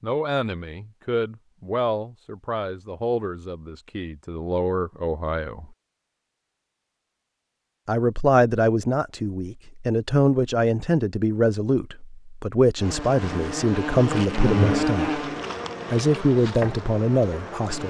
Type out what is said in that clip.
No enemy could well surprise the holders of this key to the lower Ohio. I replied that I was not too weak, in a tone which I intended to be resolute, but which, in spite of me, seemed to come from the pit of my stomach, as if we were bent upon another hostile